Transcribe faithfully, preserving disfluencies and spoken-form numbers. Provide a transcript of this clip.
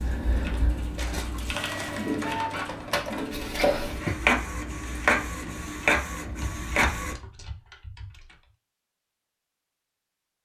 (no speech)